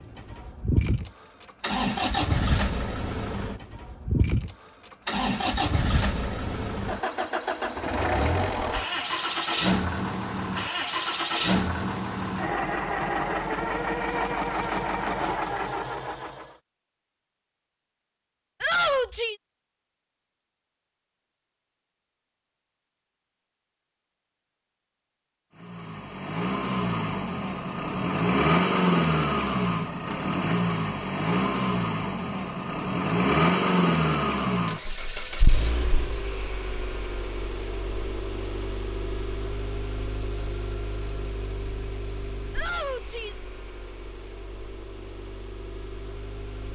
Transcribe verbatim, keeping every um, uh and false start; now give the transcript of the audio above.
Oh, geez.